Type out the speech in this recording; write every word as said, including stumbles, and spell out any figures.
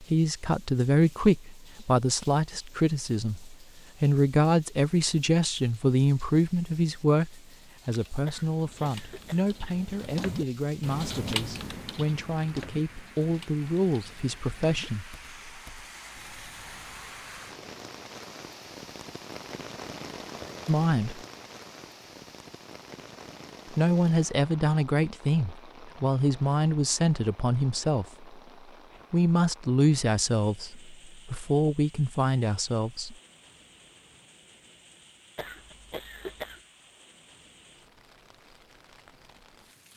He is cut to the very quick by the slightest criticism, and regards every suggestion for the improvement of his work as a personal affront. No painter ever did a great masterpiece when trying to keep all the rules of his profession. Mind. No one has ever done a great thing while his mind was centered upon himself. We must lose ourselves before we can find ourselves.